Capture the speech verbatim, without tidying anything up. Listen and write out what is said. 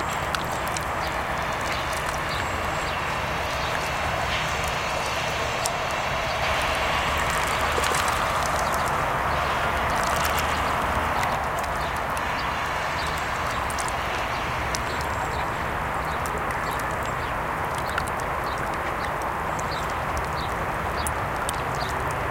(no speech)